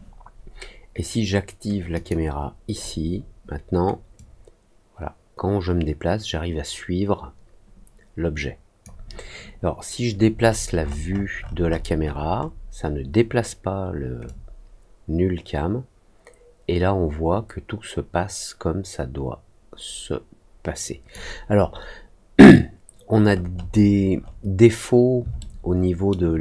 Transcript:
Et si j'active la caméra ici, maintenant, voilà, quand je me déplace, j'arrive à suivre l'objet. Alors, si je déplace la vue de la caméra, ça ne déplace pas le null cam. Et là, on voit que tout se passe comme ça doit se passer. Alors, on a des défauts au niveau de